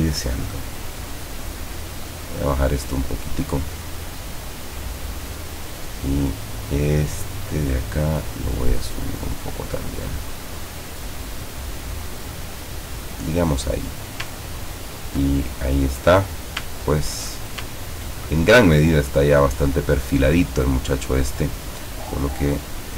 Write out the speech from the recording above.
deseando. Voy a bajar esto un poquitico. Y este de acá lo voy a subir un poco también. Digamos ahí. Y ahí está. Pues en gran medida está ya bastante perfiladito el muchacho este. Por lo que